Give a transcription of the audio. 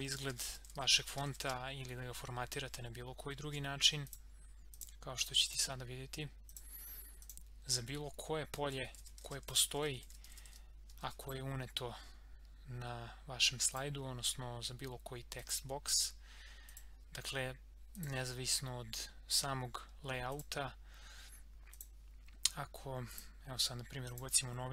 izgled vašeg fonta ili da ga formatirate na bilo koji drugi način, kao što ćete sada vidjeti. Za bilo koje polje koje postoji, a koje je uneto na vašem slajdu, odnosno za bilo koji text box. Dakle, nezavisno od samog layouta, ako, evo sad na primjer ubacimo novi